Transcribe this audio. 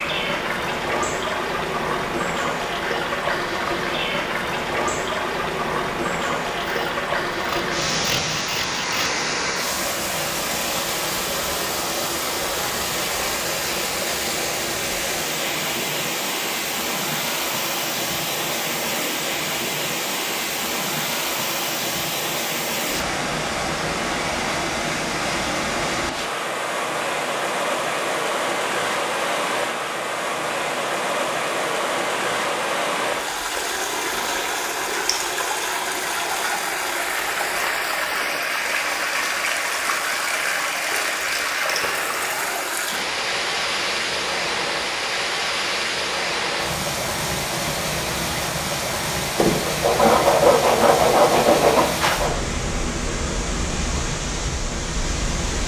(no speech)